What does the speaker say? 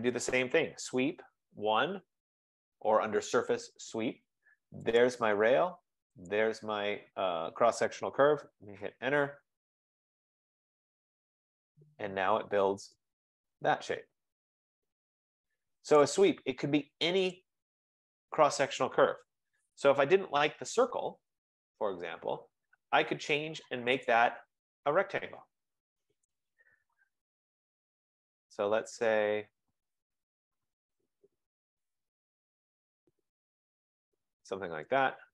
do the same thing. Sweep 1, or under surface sweep. There's my rail. There's my cross-sectional curve. Let me hit enter. And now it builds that shape. So a sweep, it could be any cross-sectional curve. So if I didn't like the circle, for example, I could change and make that a rectangle. So let's say, something like that.